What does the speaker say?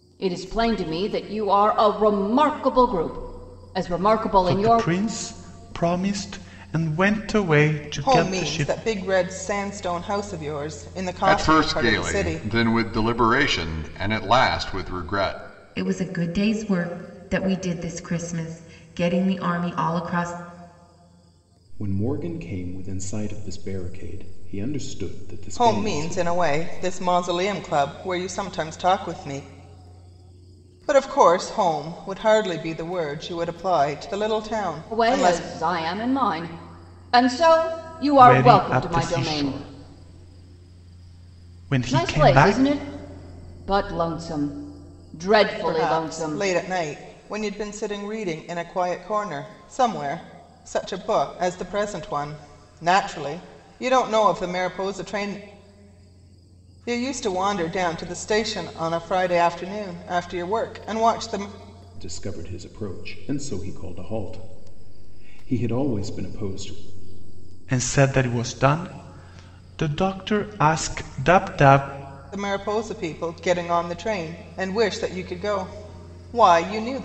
It is plain to me that you are a remarkable group. As remarkable in your... The prince promised and went away to get the ship. That big red sandstone house of yours in the coastal part of the city. At first gaily, then with deliberation, and at last with regret. It was a good day's work that we did this Christmas, getting the army all across. When Morgan came within sight of this barricade, he understood that this home means, in a way, this mausoleum club where you sometimes talk with me. But of course, home would hardly be the word you would apply to the little town. Well, unless... as I am in mine. And so, you are welcome to my domain. When he nice place, isn't it? But lonesome. Dreadfully lonesome. Late at night, when you'd been sitting reading in a quiet corner, somewhere, such a book as the present one. Naturally, you don't know of the Mariposa train. You used to wander down to the station on a Friday afternoon after your work and watch them. Discovered his approach, and so he called a halt. He had always been opposed. And said that it was done. The doctor asked Dab-Dab. The Mariposa people getting on the train and wished that you could go. Why, you knew